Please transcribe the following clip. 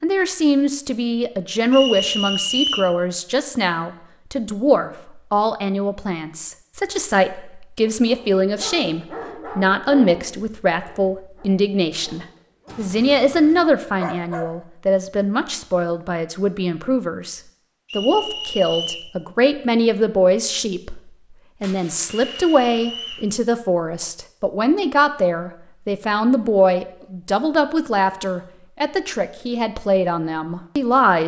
and there seems to be a general wish among seed growers just now to dwarf all annual plants. Such a sight gives me a feeling of shame, not unmixed with wrathful indignation. Zinnia is another fine annual that has been much spoiled by its would-be improvers. The wolf killed a great many of the boys' sheep and then slipped away into the forest. But when they got there, they found the boy doubled up with laughter at the trick he had played on them. He lies.